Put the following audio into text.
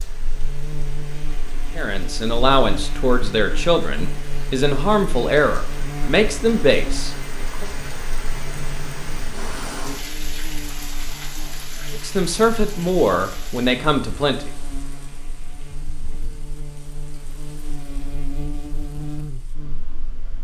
Parents and allowance towards their children is an harmful error, makes them base, makes them surfeit more when they come to plenty.